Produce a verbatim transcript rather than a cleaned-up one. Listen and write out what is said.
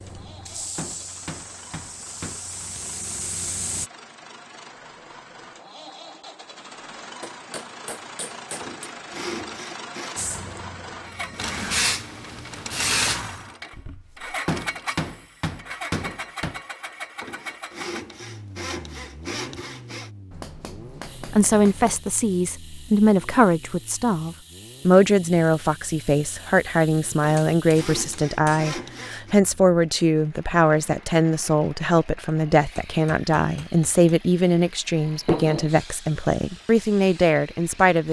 And so infest the seas, and men of courage would starve. Modred's narrow foxy face, heart-hardening smile, and grey persistent eye, henceforward too, the powers that tend the soul to help it from the death that cannot die, and save it even in extremes, began to vex and plague. Everything they dared, in spite of the